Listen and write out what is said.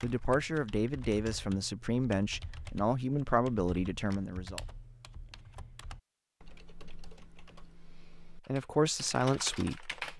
The departure of David Davis from the Supreme Bench, in all human probability, determined the result. And of course the silent suite,